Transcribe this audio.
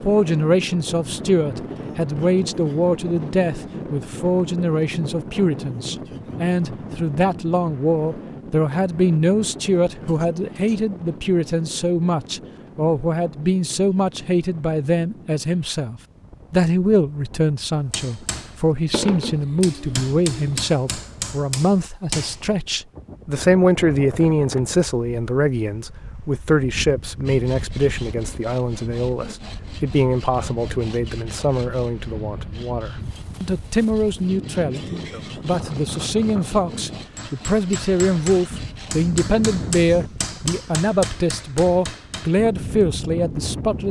4 generations of Stuart had waged a war to the death with 4 generations of Puritans, and through that long war there had been no Stuart who had hated the Puritans so much, or who had been so much hated by them as himself. "That he will," returned Sancho, "for he seems in a mood to bewail himself for a month at a stretch." The same winter the Athenians in Sicily and the Rhegians, with 30 ships, made an expedition against the islands of Aeolus, it being impossible to invade them in summer owing to the want of water. The timorous neutrality, but the Socinian fox, the Presbyterian wolf, the independent bear, the Anabaptist boar, glared fiercely at the spotless